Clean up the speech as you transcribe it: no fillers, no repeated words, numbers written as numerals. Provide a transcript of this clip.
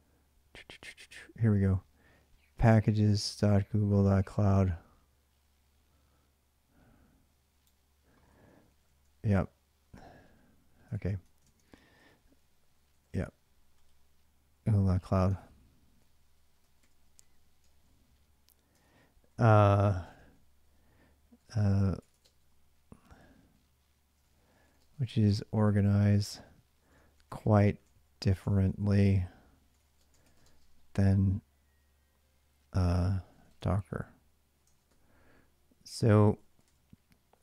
Here we go. Packages.google.cloud. Yep. Okay. Yep. Google.cloud. Which is organized quite differently than Docker. So